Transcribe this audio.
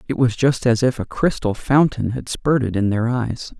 It was just as if a crystal fountain had spurted in their eyes.